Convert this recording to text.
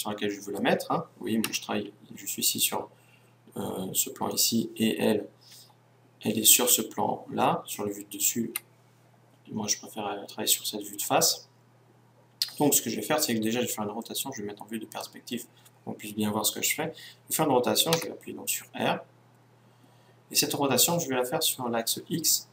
sur laquelle je veux la mettre. Hein. Vous voyez, moi je suis ici sur ce plan ici, et elle est sur ce plan-là, sur le vue de dessus. Et moi, je préfère travailler sur cette vue de face. Donc, ce que je vais faire, c'est que déjà, je vais faire une rotation. Je vais mettre en vue de perspective pour qu'on puisse bien voir ce que je fais. Je vais faire une rotation, je vais appuyer donc sur R. Et cette rotation, je vais la faire sur l'axe X